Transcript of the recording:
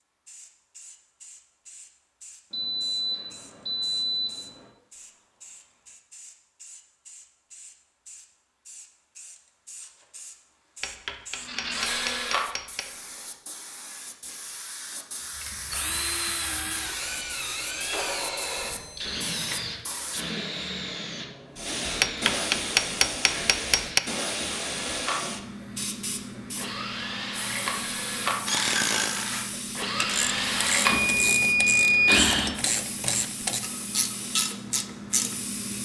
(no speech)